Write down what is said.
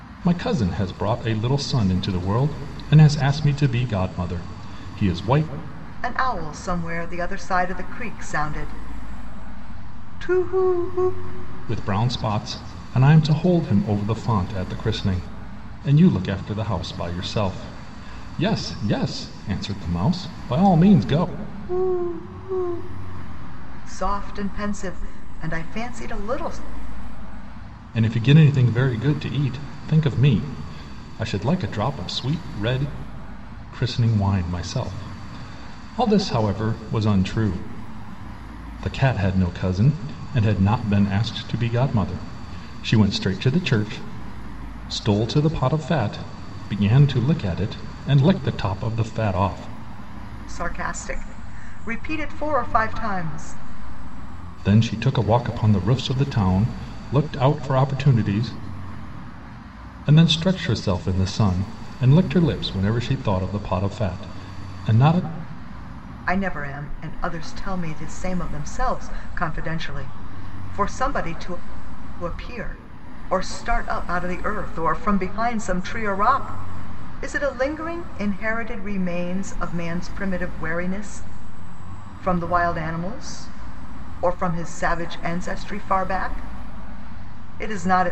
My cousin has brought a little son into the world and has asked me to be godmother. He is white. An owl somewhere the other side of the creek sounded. Too-hoo-hoo. With brown spots, and I am to hold him over the font at the christening. And you look after the house by yourself. Yes, yes, answered the mouse. By all means go. Ooh, ooh. Soft and pensive, and I fancied a little. And if you get anything very good to eat, think of me. I should like a drop of sweet red christening wine myself. All this, however, was untrue. The cat had no cousin, and had not been asked to be godmother. She went straight to the church, stole to the pot of fat, began to lick at it, and licked the top of the fat off. Sarcastic. Repeat it 4 or 5 times. Then she took a walk upon the roofs of the town, looked out for opportunities, and then stretched herself in the sun, and licked her lips whenever she thought of the pot of fat, and nodded. I never am, and others tell me the same of themselves, confidentially, for somebody to appear, or start up out of the earth, or from behind some tree or rock. Is it a lingering, inherited remains of man's primitive wariness, from the wild animals, or from his savage ancestry far back? It is not